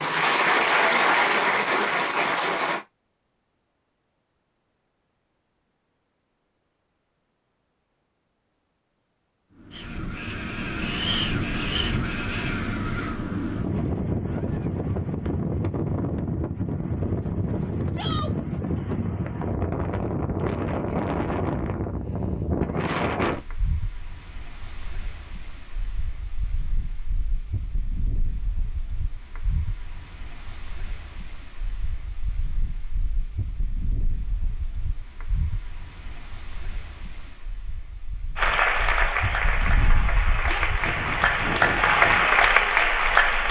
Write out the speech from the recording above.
(no speech)